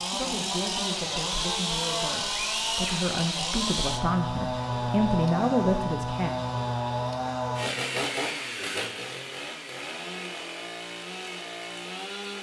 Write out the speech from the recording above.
But to her unspeakable astonishment, Anthony not only lifted his cap,